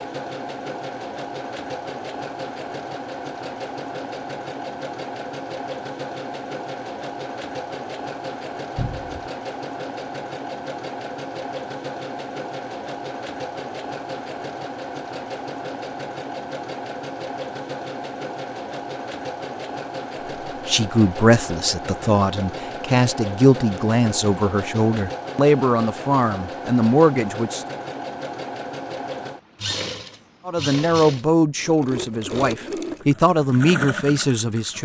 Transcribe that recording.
She grew breathless at the thought and cast a guilty glance over her shoulder. Labor on the farm and the mortgage which thought of the narrow-bowed shoulders of his wife. He thought of the meager faces of his children.